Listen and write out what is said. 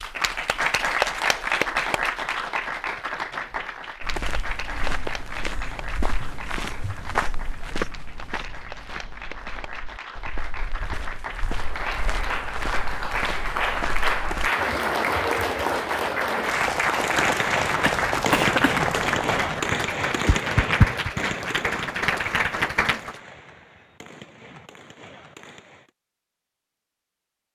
(no speech)